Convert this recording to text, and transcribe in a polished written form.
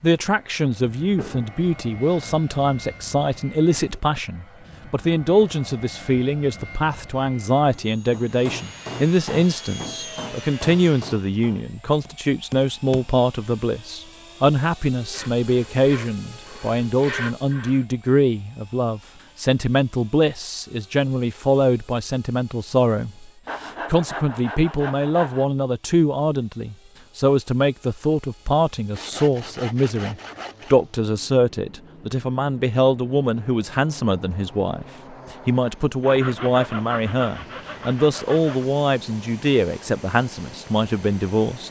The attractions of youth and beauty will sometimes excite an illicit passion, but the indulgence of this feeling is the path to anxiety and degradation. In this instance, a continuance of the union constitutes no small part of the bliss. Unhappiness may be occasioned by indulging an undue degree of love. Sentimental bliss is generally followed by sentimental sorrow. Consequently, people may love one another too ardently, so as to make the thought of parting a source of misery. Doctors asserted that if a man beheld a woman who was handsomer than his wife, he might put away his wife and marry her, and thus all the wives in Judea, except the handsomest, might have been divorced.